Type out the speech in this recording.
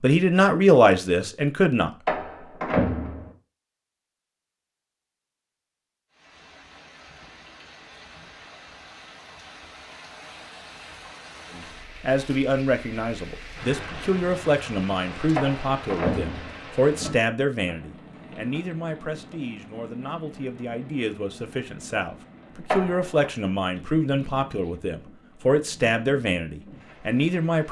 but he did not realize this and could not. As to be unrecognizable. This peculiar reflection of mine proved unpopular with them, for it stabbed their vanity, and neither my prestige nor the novelty of the ideas was sufficient salve. Peculiar reflection of mine proved unpopular with them, for it stabbed their vanity, and neither my